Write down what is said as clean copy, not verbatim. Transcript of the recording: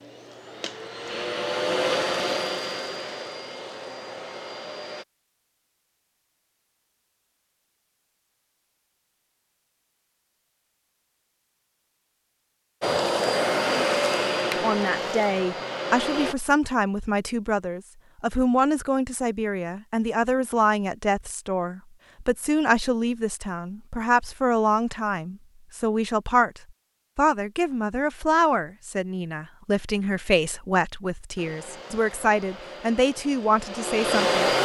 On that day, I shall be for some time with my 2 brothers, of whom one is going to Siberia, and the other is lying at death's door. But soon I shall leave this town, perhaps for a long time, so we shall part. Father, give mother a flower, said Nina, lifting her face wet with tears. They were excited, and they too wanted to say something.